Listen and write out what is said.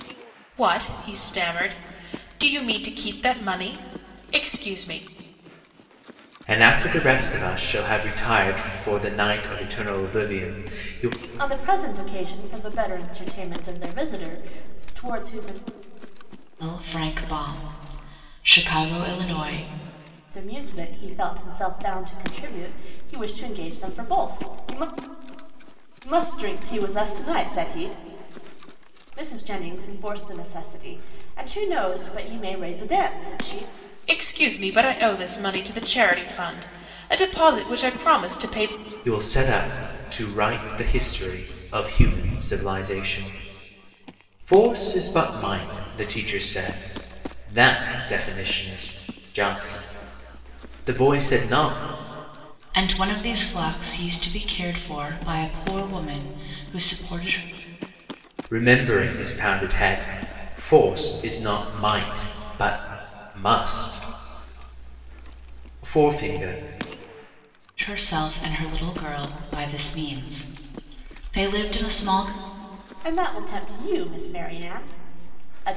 "What?" he stammered. "Do you mean to keep that money? Excuse me." And after the rest of us shall have retired for the night of eternal oblivion, on the present occasion for the better entertainment of their visitor, towards whose Frank Baum, Chicago, Illinois, amusement he felt himself bound to contribute, he wished to engage them for both. "You must drink tea with us tonight," said he. Mrs. Jennings enforced the necessity, "And who knows but you may raise a dance," said she. "Excuse me, but I owe this money to the charity fund, a deposit which I promised to pay." You will set up to write the history of human civilization. Force is but might, the teacher said. That definition's just. The boy said not. And one of these flocks used to be cared for by a poor woman who supported her. Remembering his pounded head, force is not might, but must. Forefinger. Herself and her little girl by this means. They lived in a small... And that will tempt you, Miss Marianne.